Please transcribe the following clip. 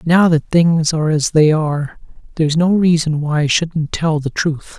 Now that things are as they are, there's no reason why I shouldn't tell the truth.